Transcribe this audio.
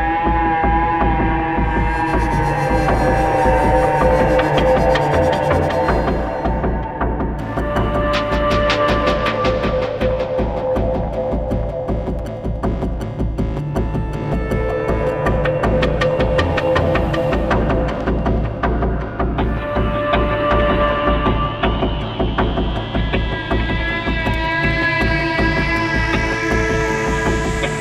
(no speech)